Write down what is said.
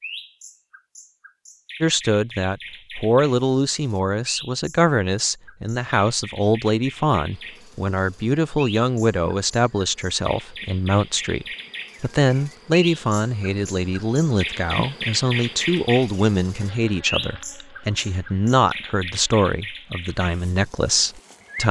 Understood that poor little Lucy Morris was a governess in the house of Old Lady Fawn when our beautiful young widow established herself in Mount Street. But then, Lady Fawn hated Lady Linlithgow as only two old women can hate each other, and she had not heard the story of the diamond necklace.